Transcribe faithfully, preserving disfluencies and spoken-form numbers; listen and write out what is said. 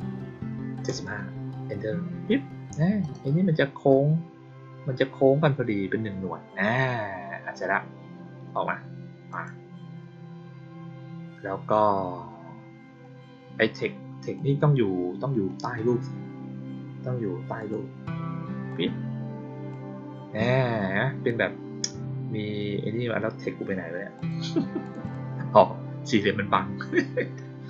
เจ็ดสิบห้า enter ปิ๊บนะอันนี้มันจะโค้งมันจะโค้งกันพอดีเป็นหนึ่งหน่วยอ่าอาจจะละออกมามาแล้วก็ไอเทคเทคนี่ต้องอยู่ต้องอยู่ใต้รูปต้องอยู่ใต้รูปปิ๊บแหมเป็นแบบมีไอ้นี่มาแล้วเทคกูไปไหนเลยอ่ะอ๋อสี่เหลี่ยมมันบัง